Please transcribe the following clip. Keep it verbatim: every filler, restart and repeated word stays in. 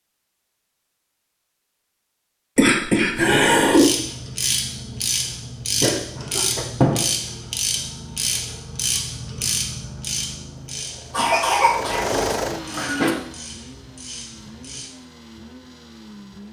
(no speech)